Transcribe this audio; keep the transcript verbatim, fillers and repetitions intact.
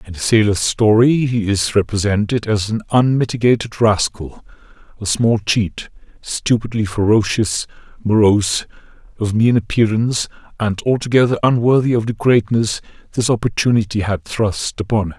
In the sailor's story, he is represented as an unmitigated rascal, a small cheat, stupidly ferocious, morose, of mean appearance, and altogether unworthy of the greatness this opportunity had thrust upon